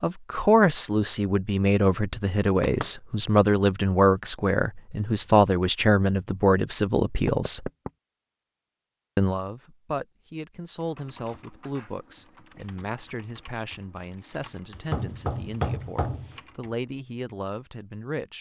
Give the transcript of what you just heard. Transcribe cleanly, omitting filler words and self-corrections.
Of course Lucy would be made over to the Hittaways, whose mother lived in Warwick Square and whose father was chairman of the Board of Civil Appeals. In love, but he had consoled himself with blue books, and mastered his passion by incessant attendance at the India Board. The lady he had loved had been rich,